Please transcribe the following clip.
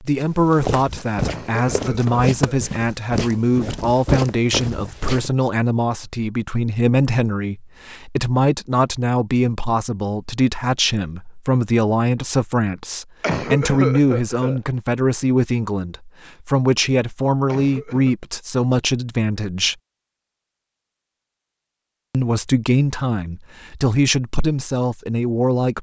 The emperor thought that, as the demise of his aunt had removed all foundation of personal animosity between him and Henry, it might not now be impossible to detach him from the alliance of France, and to renew his own confederacy with England, from which he had formerly reaped so much advantage. Was to gain time till he should put himself in a warlike